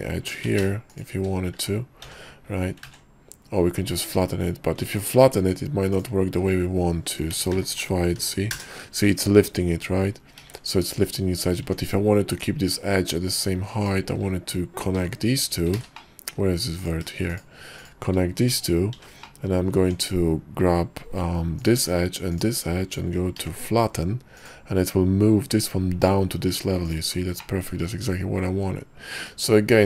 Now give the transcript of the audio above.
edge here if you wanted to, right? Or we can just flatten it, but if you flatten it, it might not work the way we want to. So let's try it, see it's lifting it, right? So it's lifting this edge, but if I wanted to keep this edge at the same height, I wanted to connect these two. Where is this vert? Here. Connect these two, and I'm going to grab this edge and go to flatten, and it will move this one down to this level. You see, that's perfect. That's exactly what I wanted. So again,